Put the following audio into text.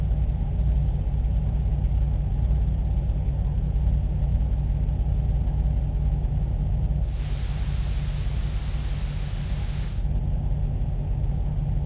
(no speech)